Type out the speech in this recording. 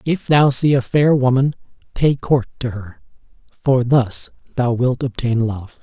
If thou see a fair woman, pay court to her, for thus thou wilt obtain love.